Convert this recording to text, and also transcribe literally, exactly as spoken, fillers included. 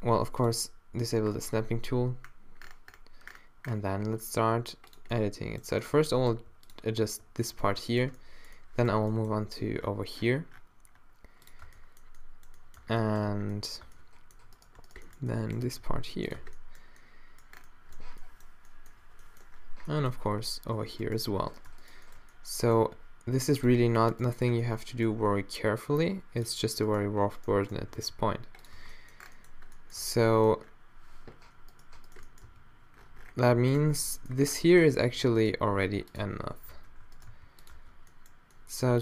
well, of course, disable the snapping tool, and then let's start editing it. So at first I will adjust this part here, then I will move on to over here, and then this part here, and of course over here as well. So this is really not nothing you have to do very carefully, it's just a very rough version at this point. So that means this here is actually already enough. So